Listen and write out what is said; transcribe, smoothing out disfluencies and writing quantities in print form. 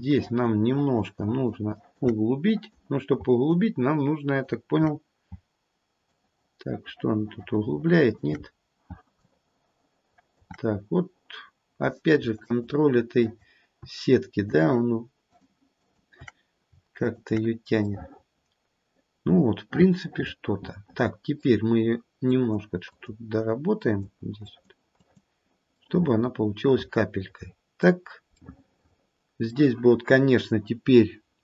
Здесь нам немножко нужно углубить. Но чтобы углубить, нам нужно, я так понял... Так, что он тут углубляет? Нет. Так, вот опять же контроль этой сетки, да, он как-то ее тянет. Ну вот, в принципе, что-то. Так, теперь мы ее немножко тут доработаем, здесь, чтобы она получилась капелькой. Так, здесь будет, конечно, теперь